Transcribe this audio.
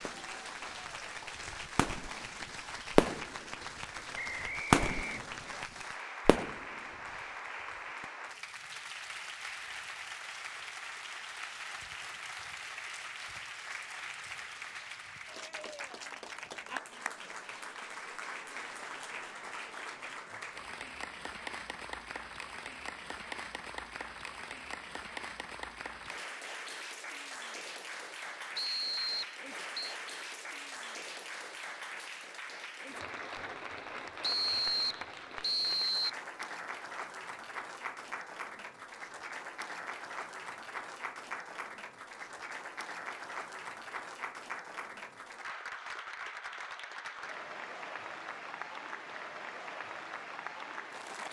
(no speech)